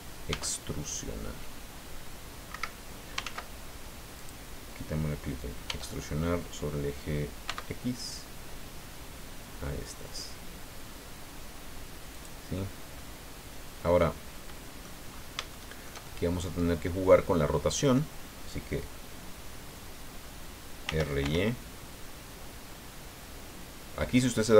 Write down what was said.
extrusionar. Quitamos el clic en extrusionar sobre el eje X. Ahí estás. ¿Sí? Ahora, aquí vamos a tener que jugar con la rotación. Así que RY. Aquí, si usted se da